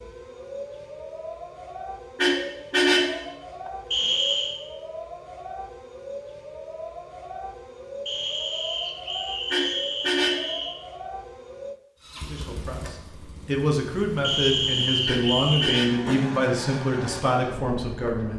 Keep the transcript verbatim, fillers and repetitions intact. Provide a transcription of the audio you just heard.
It was a crude method and has been long abandoned even by the simpler despotic forms of government.